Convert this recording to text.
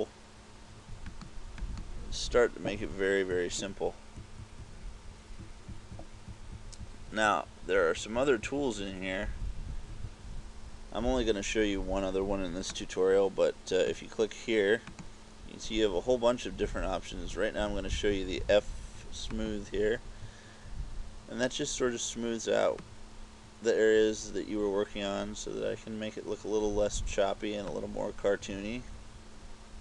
start to make it very, very simple. Now, there are some other tools in here. I'm only going to show you one other one in this tutorial, but if you click here, you can see you have a whole bunch of different options. Right now I'm going to show you the F smooth here, and that just sort of smooths out the areas that you were working on so that I can make it look a little less choppy and a little more cartoony.